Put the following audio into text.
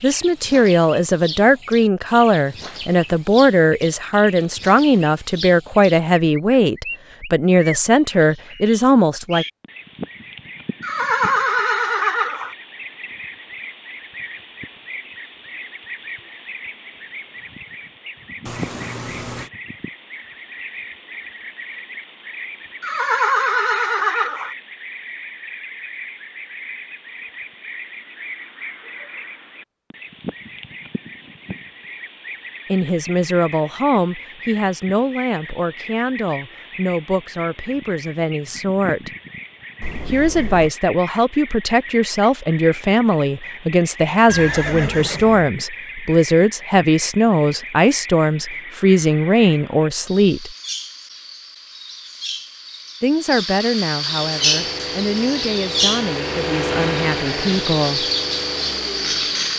This material is of a dark green color, and at the border is hard and strong enough to bear quite a heavy weight, but near the center it is almost like In his miserable home, he has no lamp or candle, no books or papers of any sort. Here is advice that will help you protect yourself and your family against the hazards of winter storms, blizzards, heavy snows, ice storms, freezing rain, or sleet. Things are better now, however, and a new day is dawning for these unhappy people.